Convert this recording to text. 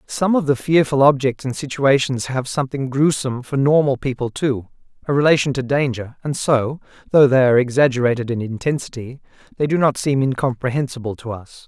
Some of the fearful objects and situations have something gruesome for normal people too, a relation to danger, and so, though they are exaggerated in intensity, they do not seem incomprehensible to us.